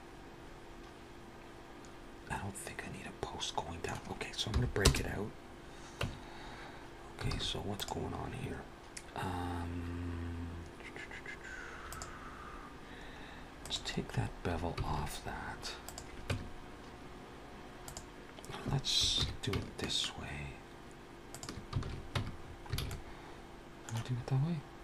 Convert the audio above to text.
I don't think I need a post going down. Okay, so I'm going to break it out. Okay, so what's going on here? Let's take that bevel off that. Let's do it this way. Can I do it that way?